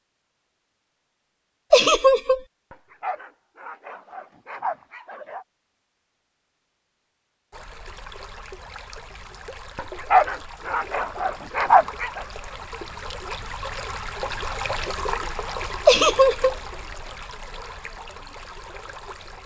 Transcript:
(no speech)